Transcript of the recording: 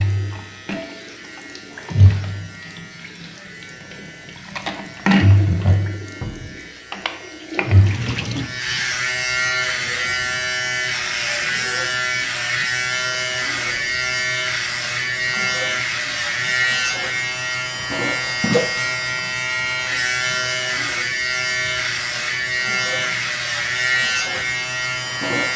(no speech)